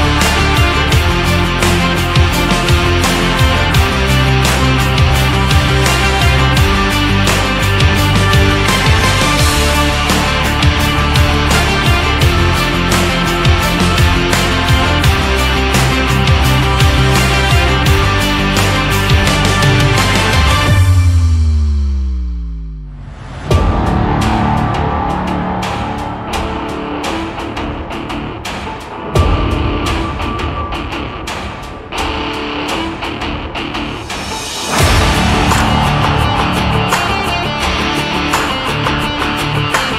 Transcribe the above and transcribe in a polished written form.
(no speech)